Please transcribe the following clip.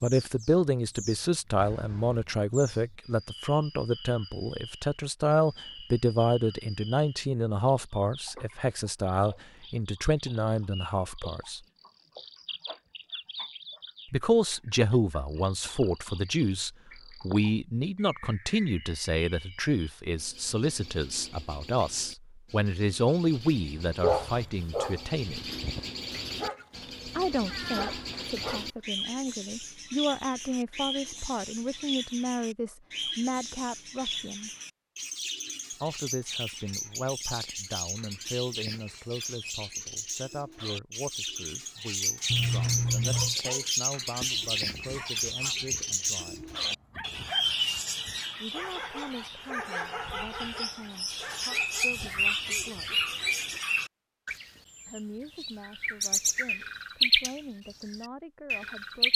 But if the building is to be systyle and monotriglyphic, let the front of the temple, if tetrastyle, be divided into 19.5 parts, if hexastyle, into 29.5 parts. Because Jehovah once fought for the Jews, we need not continue to say that the truth is solicitous about us, when it is only we that are fighting to attain it. I don't think, said Catherine angrily, you are acting a father's part in wishing you to marry this madcap ruffian. After this has been well packed down and filled in as closely as possible, set up your waterproof wheels, drums, and let the case now bounded by them closely be emptied and dried. We do not promise contact, weapons in hand, hot filled with rusty blood. Her music master rushed in, complaining that the naughty girl had broken